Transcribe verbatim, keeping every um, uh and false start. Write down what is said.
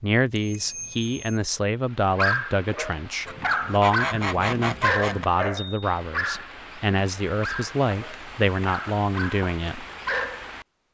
Near these he and the slave Abdallah dug a trench, long and wide enough to hold the bodies of the robbers, and as the earth was light, they were not long in doing it.